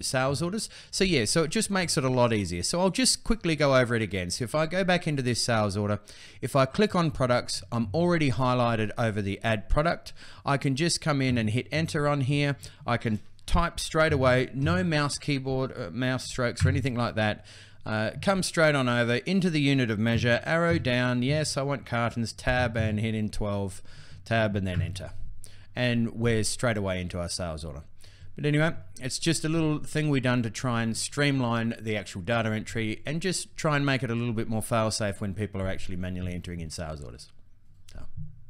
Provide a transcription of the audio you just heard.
sales orders. So yeah, so it just makes it a lot easier. So I'll just quickly go over it again. So if I go back into this sales order, if I click on products, I'm already highlighted over the add product. I can just come in and hit enter on here. I can type straight away, no mouse keyboard, mouse strokes or anything like that. Come straight on over into the unit of measure, arrow down, yes, I want cartons, tab and hit in 12, tab and then enter. And we're straight away into our sales order. But anyway, it's just a little thing we've done to try and streamline the actual data entry and just try and make it a little bit more fail-safe when people are actually manually entering in sales orders. So.